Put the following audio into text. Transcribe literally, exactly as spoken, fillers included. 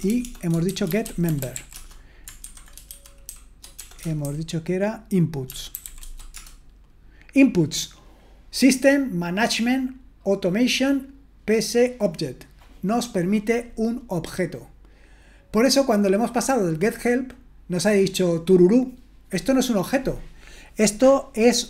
y hemos dicho get member. Hemos dicho que era inputs. Inputs. System Management Automation P S Object. Nos permite un objeto. Por eso cuando le hemos pasado del get help nos ha dicho tururú. Esto no es un objeto. Esto es